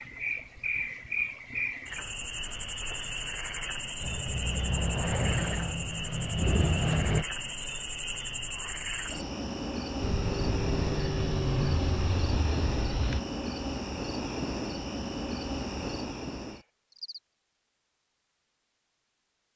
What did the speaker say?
(no speech)